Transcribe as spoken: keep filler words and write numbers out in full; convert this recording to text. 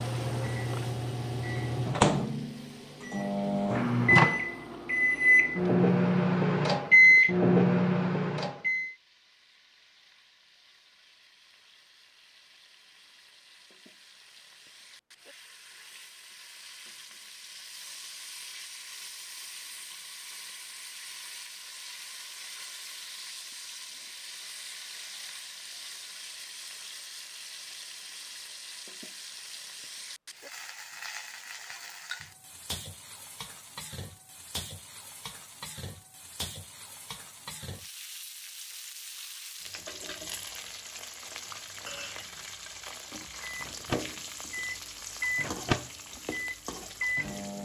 (no speech)